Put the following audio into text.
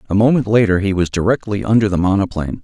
A moment later, he was directly under the monoplane.